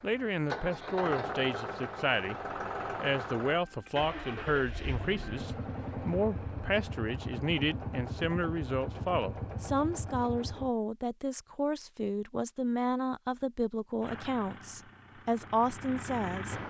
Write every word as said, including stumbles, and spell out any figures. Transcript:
Later in the pastoral stage of society, as the wealth of flocks and herds increases, more pasturage is needed and similar results follow. Some scholars hold that this coarse food was the manna of the biblical accounts. As Austin says,